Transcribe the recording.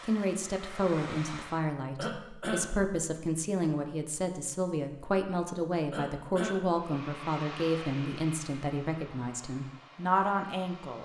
Kinraid stepped forward into the firelight. His purpose of concealing what he had said to Sylvia quite melted away by the cordial welcome her father gave him the instant that he recognized him. Not on ankle.